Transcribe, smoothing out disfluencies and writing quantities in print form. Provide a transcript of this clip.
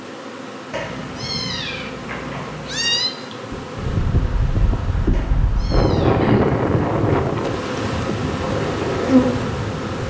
(no speech)